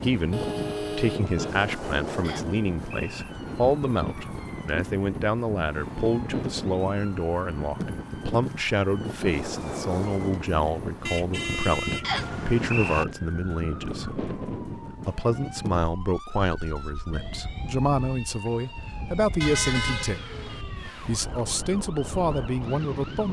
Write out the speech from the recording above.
Stephen, taking his ash plant from its leaning place, hauled them out, and as they went down the ladder, pulled to the slow iron door and locked it. The plump, shadowed face and sullen oval jowl recalled the prelate, patron of arts in the Middle Ages. A pleasant smile broke quietly over his lips. Germano in Savoy, about the year 1710. His ostensible father being one of the